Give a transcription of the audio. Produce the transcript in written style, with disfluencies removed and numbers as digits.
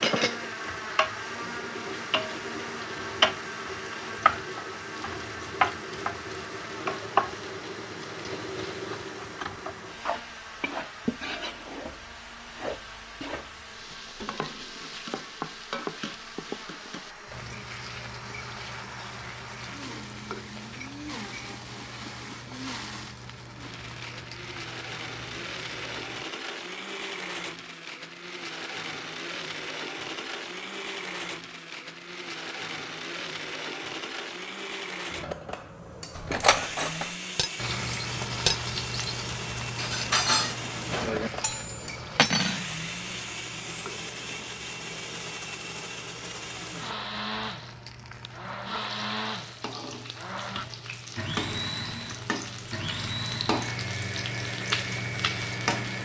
(no speech)